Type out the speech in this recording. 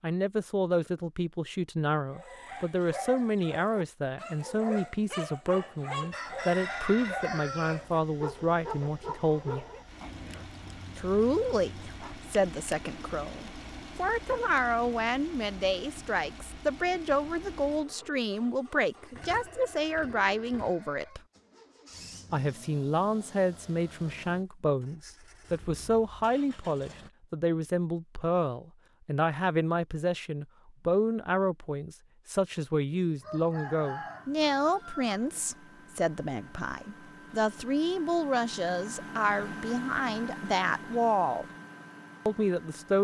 I never saw those little people shoot an arrow, but there are so many arrows there and so many pieces of broken ones that it proves that my grandfather was right in what he told me. Truly, said the second crow. For tomorrow when midday strikes, the bridge over the gold stream will break just as they are driving over it. I have seen lance heads made from shank bones that were so highly polished that they resembled pearl, and I have in my possession bone arrow points such as were used long ago. No, Prince, said the magpie. The 3 bulrushes are behind that wall. Told me that the stone